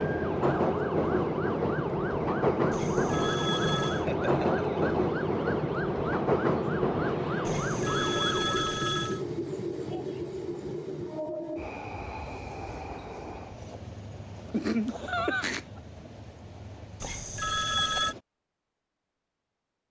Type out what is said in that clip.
(no speech)